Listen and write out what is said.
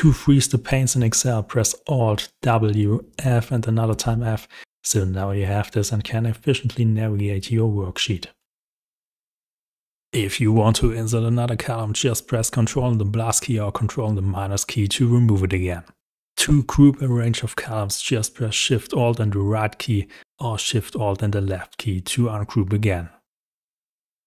To freeze the panes in Excel, press Alt, W, F and another time F. So now you have this and can efficiently navigate your worksheet. If you want to insert another column, just press Ctrl and the plus key or Ctrl and the minus key to remove it again. To group a range of columns, just press Shift Alt and the right key or Shift Alt and the left key to ungroup again.